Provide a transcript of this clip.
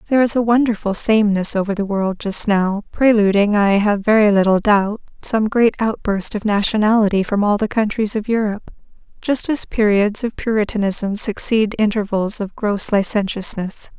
There is a wonderful sameness over the world just now, preluding, I have very little doubt, some great outburst of nationality from all the countries of Europe, just as periods of Puritanism succeed intervals of gross licentiousness.